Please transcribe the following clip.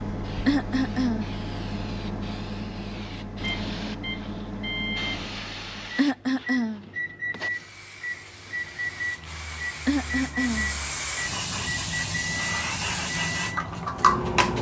(no speech)